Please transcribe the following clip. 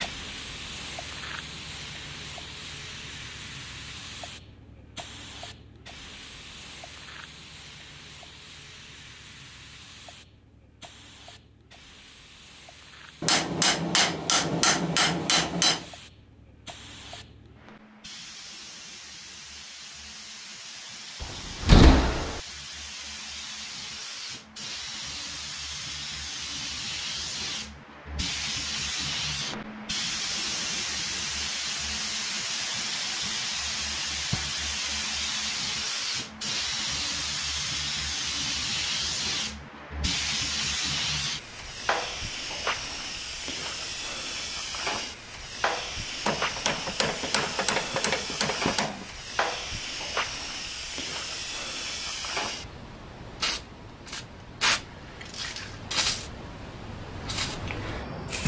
(no speech)